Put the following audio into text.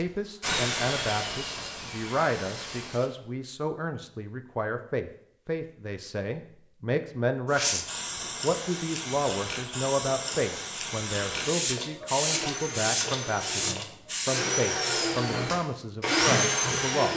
Papists and Anabaptists deride us because we so earnestly require faith. Faith, they say, makes men reckless. What do these law workers know about faith when they are so busy calling people back from baptism, from faith, from the promises of Christ to the law?